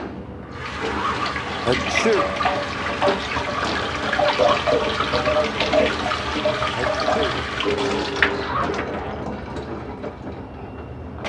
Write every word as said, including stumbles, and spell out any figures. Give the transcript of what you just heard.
Achoo. Achoo.